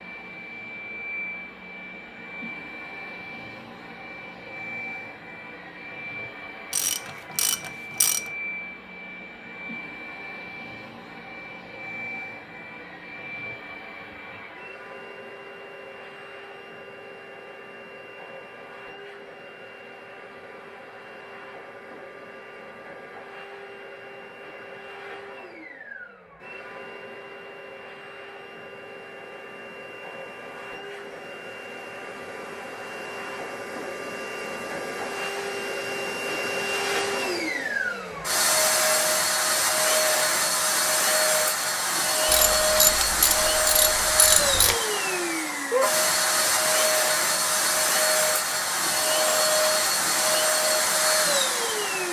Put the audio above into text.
(no speech)